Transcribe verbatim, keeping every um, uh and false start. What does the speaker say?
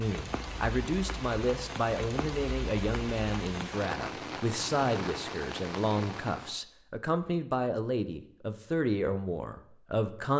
I reduced my list by eliminating a young man in drab, with side whiskers and long cuffs, accompanied by a lady of thirty or more, of